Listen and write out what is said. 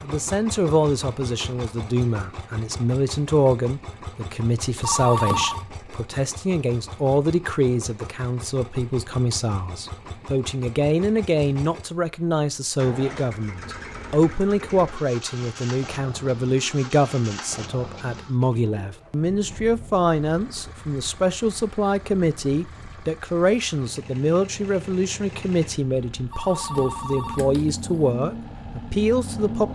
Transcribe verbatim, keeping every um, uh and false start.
At the centre of all this opposition was the Duma and its militant organ, the Committee for Salvation, protesting against all the decrees of the Council of People's Commissars, voting again and again not to recognise the Soviet government, openly cooperating with the new counter-revolutionary government set up at Mogilev. The Ministry of Finance, from the Special Supply Committee, declarations that the Military Revolutionary Committee made it impossible for the employees to work, appeals to the population